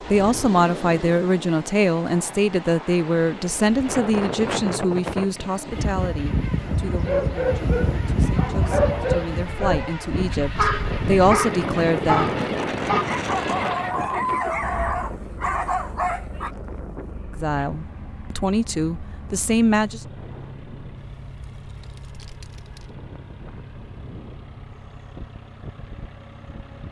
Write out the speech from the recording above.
They also modified their original tale and stated that they were descendants of the Egyptians who refused hospitality to the Holy Virgin, to Saint Joseph, during their flight into Egypt. They also declared that exile. 22. The same majesty.